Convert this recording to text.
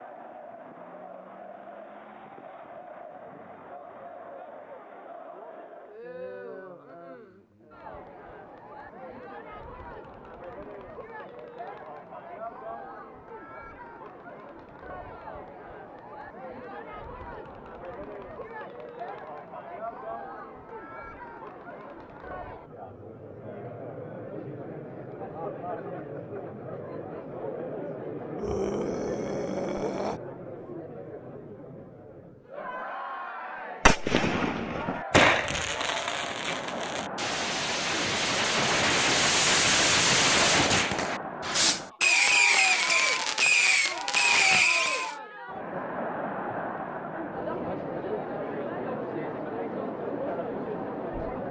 (no speech)